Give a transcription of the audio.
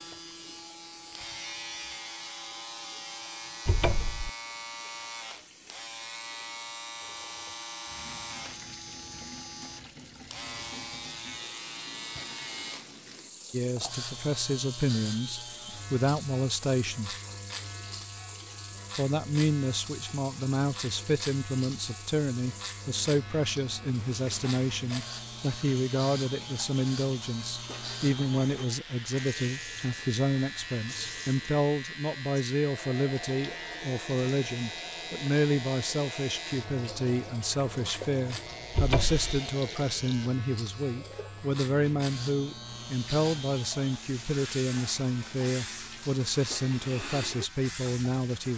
Years to profess his opinions without molestation, for that meanness which marked them out as fit implements of tyranny was so precious in his estimation that he regarded it with some indulgence, even when it was exhibited at his own expense, impelled not by zeal for liberty or for religion, but merely by selfish cupidity and selfish fear, had assisted to oppress him when he was weak, were the very men who, impelled by the same cupidity and the same fear, would assist him to oppress his people now that he